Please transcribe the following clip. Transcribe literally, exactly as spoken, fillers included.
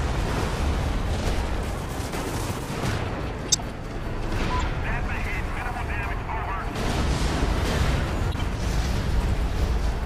(no speech)